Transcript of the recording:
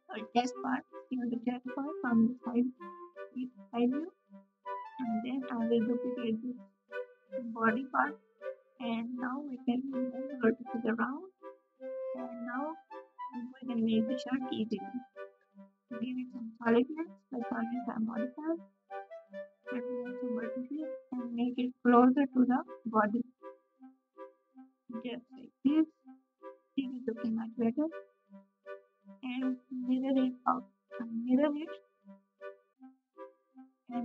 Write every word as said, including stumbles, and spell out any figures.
or test part, you know, the test part from the side, side view, and then I will duplicate this body part, and now we can move vertices around, and now we can make the shirt easily. Give it some solidness by turning some modifiers, and move some vertices and make it closer to the body. Just like this. It is looking much better. And mirror it out. And mirror it